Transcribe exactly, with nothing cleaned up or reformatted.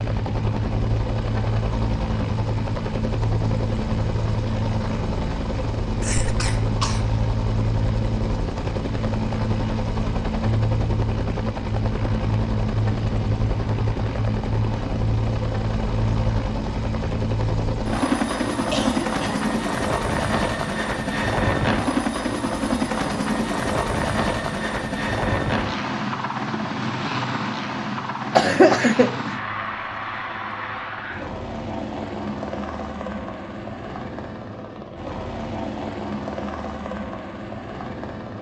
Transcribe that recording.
(no speech)